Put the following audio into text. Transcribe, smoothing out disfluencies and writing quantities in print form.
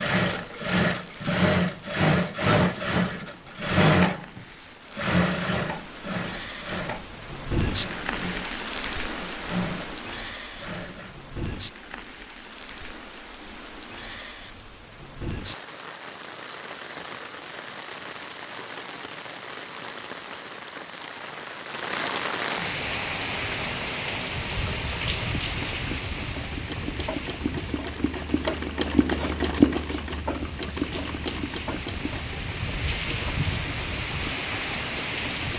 (no speech)